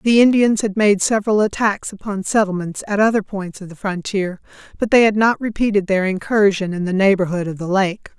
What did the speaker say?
The Indians had made several attacks upon settlements at other points of the frontier, but they had not repeated their incursion in the neighborhood of the lake.